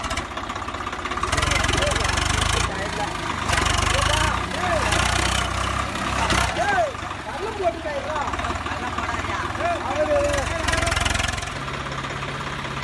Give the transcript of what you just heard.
(no speech)